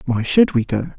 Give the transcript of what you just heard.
Why should we go?